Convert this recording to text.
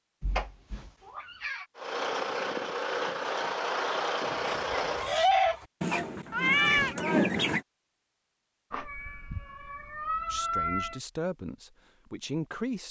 Strange disturbance, which increased